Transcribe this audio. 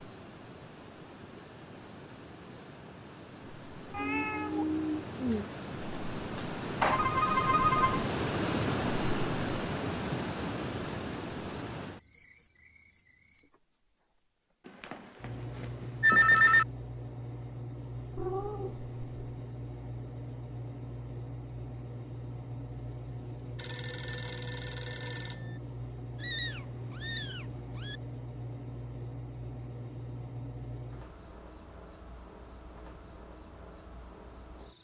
(no speech)